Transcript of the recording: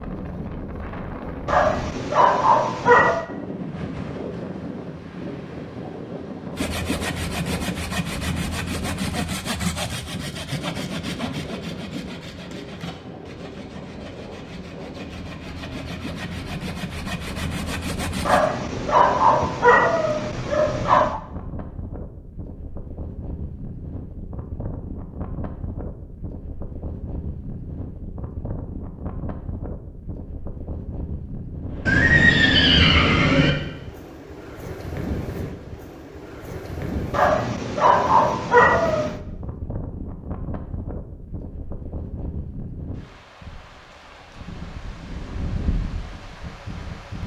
(no speech)